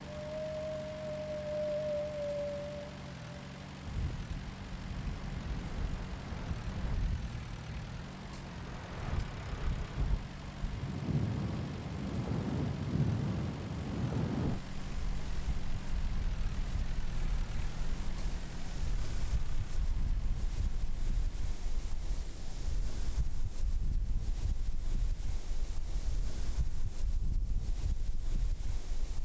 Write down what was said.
(no speech)